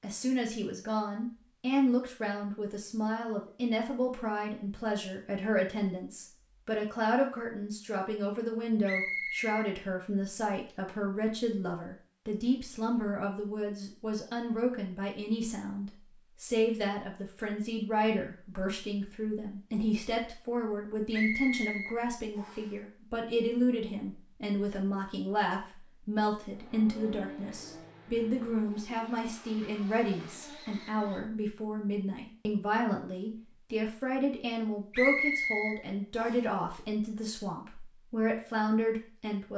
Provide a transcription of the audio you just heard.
As soon as he was gone, Anne looked round with a smile of ineffable pride and pleasure at her attendants, but a cloud of curtains dropping over the window shrouded her from the sight of her wretched lover. The deep slumber of the woods was unbroken by any sound, save that of the frenzied rider bursting through them, and he stepped forward with the intention of grasping the figure, but it eluded him, and with a mocking laugh melted into the darkness. "Bid the grooms have my steed in readiness an hour before midnight." Violently, the affrighted animal broke its hold and darted off into the swamp, where it floundered and was